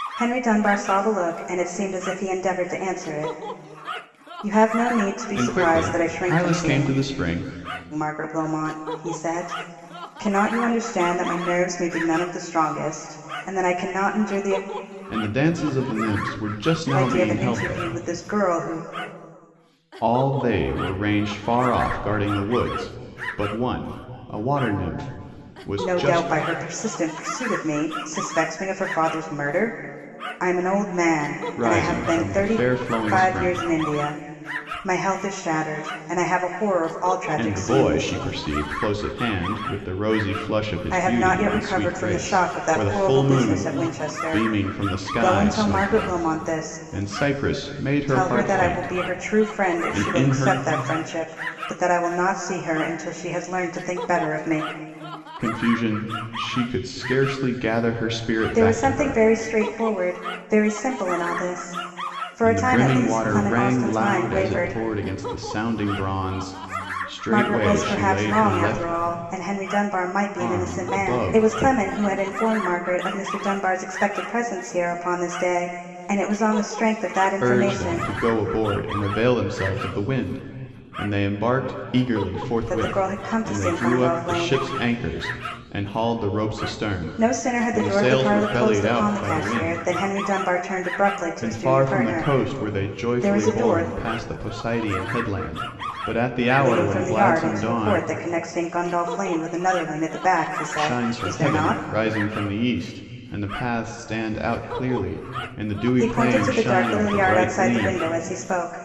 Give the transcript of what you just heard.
Henry Dunbar saw the look, and it seemed as if he endeavored to answer it. You have no need to be surprised that I shrink from you. Came to the spring. Margaret Beaumont, he said. Cannot you understand that my nerves may be none of the strongest, and that I cannot endure the... And the dances of the nymphs were just now being held there. With this girl who... All they were ranged far off guarding the woods, but one, a water nymph, was no doubt by her persistent pursuit of me, suspects me of her father's murder. I am an old man, and I have been 35 years in India. My health is shattered, and I have a horror of all tragic scenes. And the boy she perceived close at hand, with the rosy flush of his beauty, I have not yet recovered from the shock of that horrible business at Winchester. Beaming from the sky, go and tell Margaret Beaumont this. And Cyprus made her heart tell her that I will be her true friend if she will accept that friendship, but that I will not see her until she has learned to think better of me. Confusion, she could scarcely gather her spirit. There was something very straightforward, very simple in all this. For a time at least, Clement Austin's mind wavered. Poured against the sounding bronze. Margaret was perhaps wrong after all, and Henry Dunbar might be an innocent man. It was Clement who had informed Margaret of Mr. Dunbar's expected presence here upon this day, and it was on the strength of that information urged them to go aboard and avail themselves of the wind. And they embarked eagerly forthwith, and they drew up the ship's anchors and hauled the ropes astern. No sooner had the door of the parlor closed upon the cashier than Henry Dunbar turned abruptly to his junior partner. And far from the coast were they joyfully hauling past the Poseidon headland. But at the hour when gladsome dawn that connects St. Gundolph Lane with another lane at the back, he said, shines from heaven, rising from the east, and the paths stand out clearly, and the dewy plains shine over the bright gleam. He pointed to the dark little yard outside the window as he spoke.